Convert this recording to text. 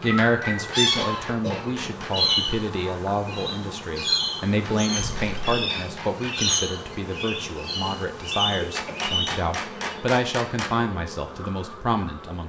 The Americans frequently term what we should call cupidity a laudable industry, and they blame as faint-heartedness what we consider to be the virtue of moderate desires, pointed out, but I shall confine myself to the most prominent among